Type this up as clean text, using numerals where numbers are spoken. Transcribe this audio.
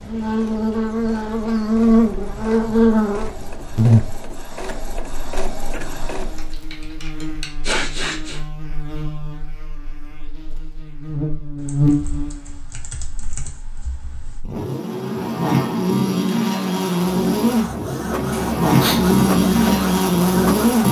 (no speech)